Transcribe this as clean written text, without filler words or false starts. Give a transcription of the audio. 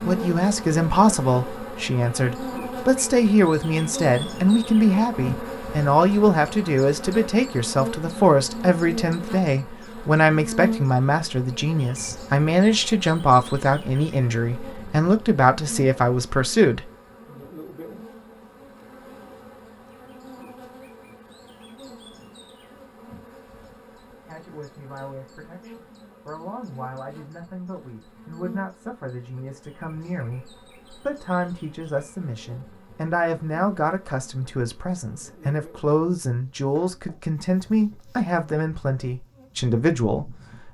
"What you ask is impossible," she answered. "But stay here with me instead, and we can be happy. And all you will have to do is to betake yourself to the forest every 10th day, when I'm expecting my master the genius." I managed to jump off without any injury, and looked about to see if I was pursued. Catch it with me by way of protection. For a long while I did nothing but weep, and would not suffer the genius to come near me. But time teaches us submission, and I have now got accustomed to his presence, and if clothes and jewels could content me, I have them in plenty. Each individual